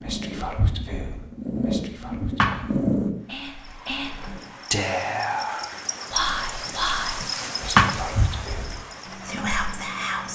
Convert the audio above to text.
Mystery follows the veil. Mystery follows the veil. In. Dare. Why? Mystery follows the veil. Throughout the house.